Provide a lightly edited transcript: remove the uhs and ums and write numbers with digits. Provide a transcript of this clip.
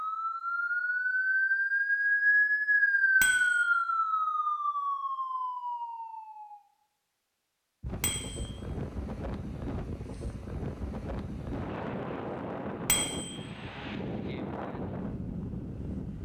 (no speech)